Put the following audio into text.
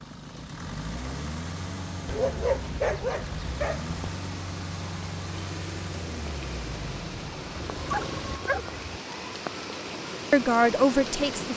Rear guard overtakes the